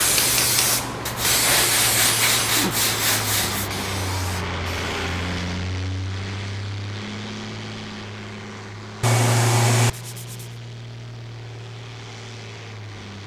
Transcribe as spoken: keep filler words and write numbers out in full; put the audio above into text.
(no speech)